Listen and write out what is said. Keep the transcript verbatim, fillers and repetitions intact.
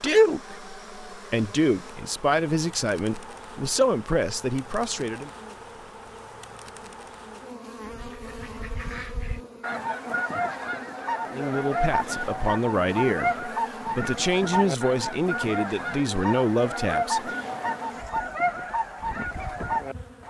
Duke! And Duke, in spite of his excitement, was so impressed that he prostrated him. Little pats upon the right ear, but the change in his voice indicated that these were no love taps.